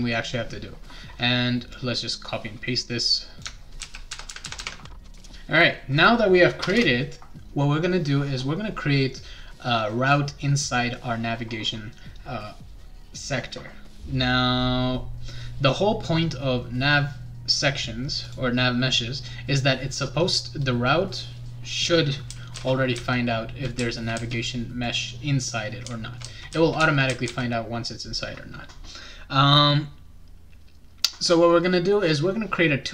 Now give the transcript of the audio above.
we actually have to do. And let's just copy and paste this. All right, now that we have created, what we're going to do is we're going to create a route inside our navigation sector. Now, the whole point of nav sections or nav meshes is that it's supposed, the route should already find out if there's a navigation mesh inside it or not. It will automatically find out once it's inside or not. So what we're going to do is we're going to create a